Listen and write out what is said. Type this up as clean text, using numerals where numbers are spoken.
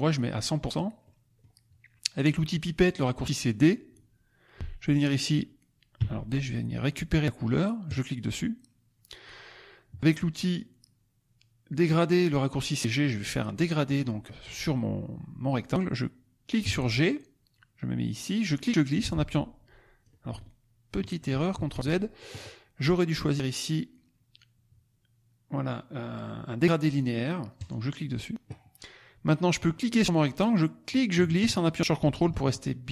Moi, je mets à 100%. Avec l'outil pipette, le raccourci c'est D. Je vais venir ici. Alors D, je vais venir récupérer la couleur. Je clique dessus. Avec l'outil dégradé, le raccourci c'est G. Je vais faire un dégradé donc sur mon rectangle. Je clique sur G. Je me mets ici. Je clique, je glisse en appuyant. Alors, petite erreur, CTRL Z. J'aurais dû choisir ici, voilà, un dégradé linéaire. Donc je clique dessus. Maintenant, je peux cliquer sur mon rectangle, je clique, je glisse en appuyant sur CTRL pour rester bien.